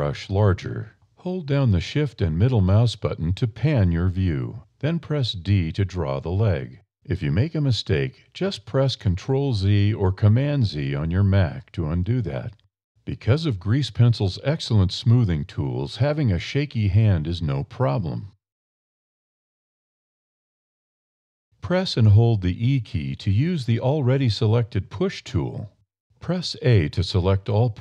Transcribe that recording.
brush larger. Hold down the Shift and middle mouse button to pan your view. Then press D to draw the leg. If you make a mistake, just press Ctrl-Z or Command-Z on your Mac to undo that. Because of Grease Pencil's excellent smoothing tools, having a shaky hand is no problem. Press and hold the E key to use the already selected Push tool. Press A to select all